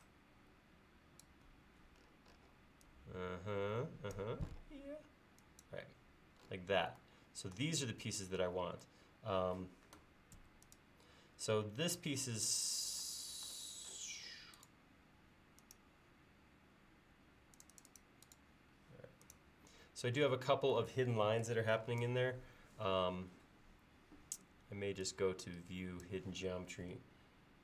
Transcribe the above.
Yeah. Right, like that. So these are the pieces that I want. So this piece is, right. So I do have a couple of hidden lines that are happening in there. I may just go to View, Hidden Geometry,